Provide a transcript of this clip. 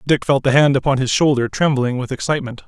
Dick felt the hand upon his shoulder trembling with excitement.